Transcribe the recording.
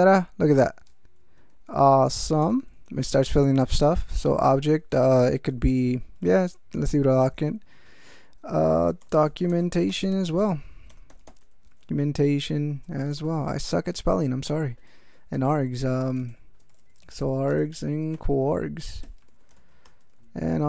Look at that. Awesome. It starts filling up stuff. So object, it could be, yeah, let's leave it a document. Documentation as well. Documentation as well. I suck at spelling, I'm sorry. And args, so args and coargs. And